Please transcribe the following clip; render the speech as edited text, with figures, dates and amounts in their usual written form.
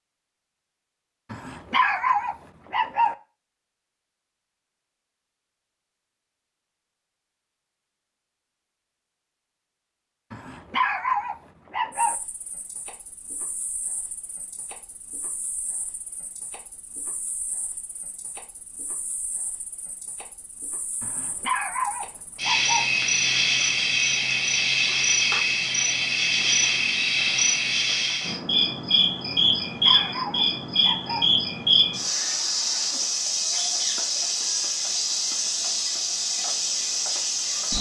(no speech)